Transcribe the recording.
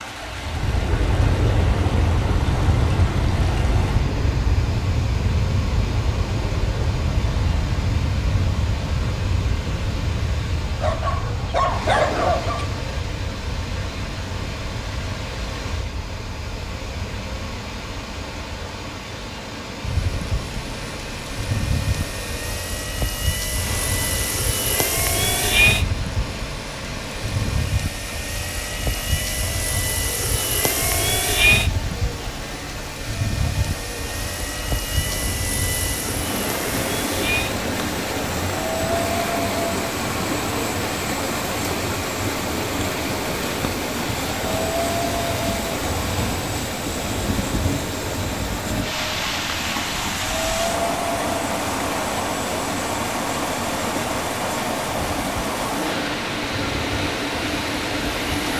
(no speech)